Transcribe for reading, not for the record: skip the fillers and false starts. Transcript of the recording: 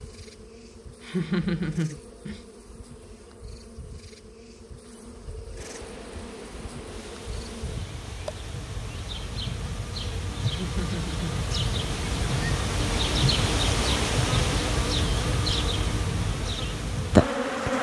(no speech)